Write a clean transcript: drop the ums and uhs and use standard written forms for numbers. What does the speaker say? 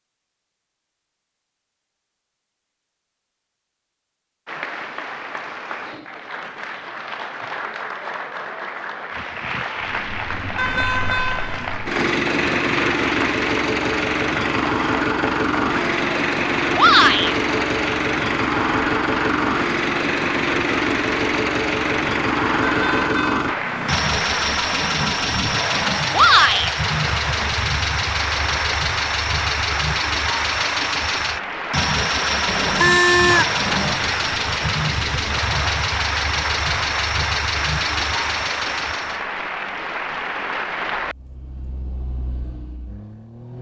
(no speech)